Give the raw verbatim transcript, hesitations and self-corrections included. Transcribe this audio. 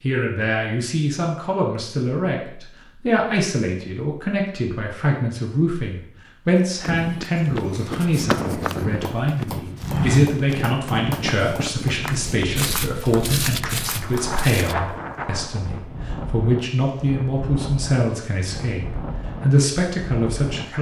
Here and there you see some columns still erect. They are isolated or connected by fragments of roofing, whence hang tendrils of honeysuckle on the red bindweed. Is it that they cannot find a church sufficiently spacious to afford them entrance into its pale destiny, from which not the immortals themselves can escape, and the spectacle of such